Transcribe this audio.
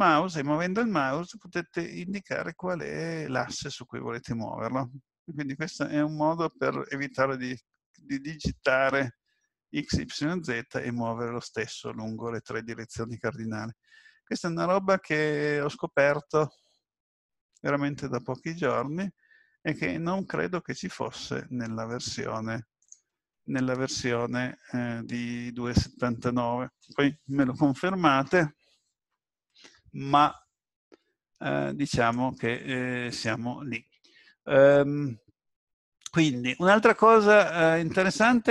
mouse e muovendo il mouse potete indicare qual è l'asse su cui volete muoverlo. Quindi questo è un modo per evitare di digitare X, Y, Z e muovere lo stesso lungo le 3 direzioni cardinali. Questa è una roba che ho scoperto veramente da pochi giorni e che non credo che ci fosse nella versione di 2.79. Poi me lo confermate, ma diciamo che siamo lì. Quindi un'altra cosa interessante